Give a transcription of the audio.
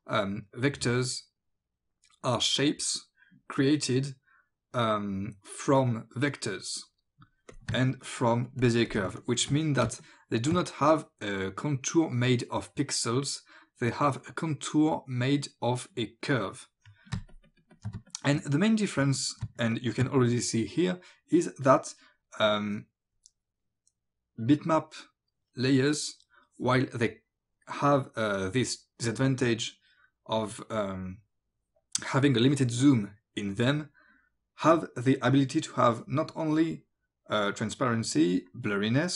vectors are shapes created from vectors and from Bezier curve, which means that they do not have a contour made of pixels, they have a contour made of a curve. And the main difference, and you can already see here, is that bitmap layers, while they have this disadvantage of having a limited zoom in them, have the ability to have not only transparency, blurriness,